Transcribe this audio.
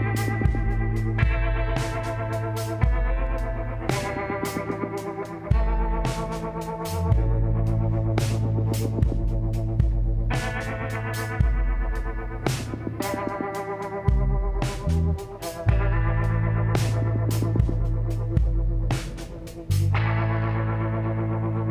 (no speech)